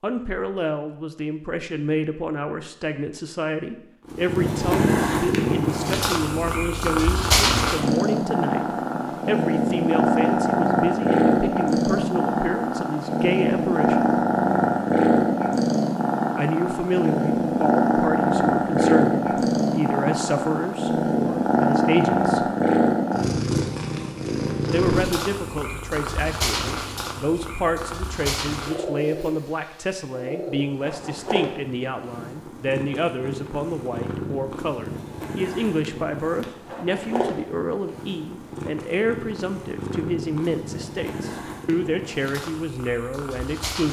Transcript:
Unparalleled was the impression made upon our stagnant society. Every tongue was speaking and discussing the marvelous young English from morning to night. Every female fancy was busy in depicting the personal appearance of this gay apparition. I knew familiarly all the parties who were concerned, either as sufferers or as agents. They were rather difficult to trace accurately, those parts of the traces which lay upon the black tesselae being less distinct in the outline than the others upon the white or colored. He is English by birth, nephew to the Earl of E, and heir presumptive to his immense estates. True, their charity was narrow and exclusive.